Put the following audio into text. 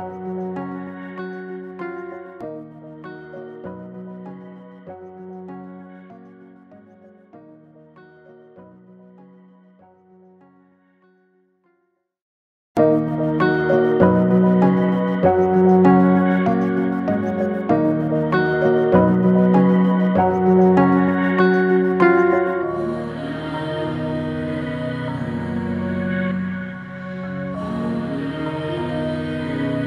(no speech)